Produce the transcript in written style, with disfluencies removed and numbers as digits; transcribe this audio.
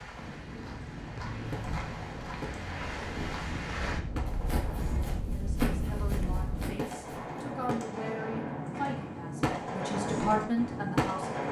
And the House of